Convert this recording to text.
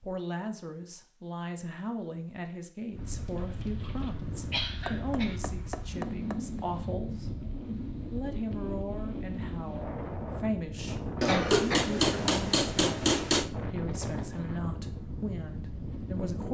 or Lazarus lies howling at his gates for a few crumbs, and only seeks chippings, offals. Let him roar and howl, famish, and keep his tongue tight. He respects him not. Wind. There was a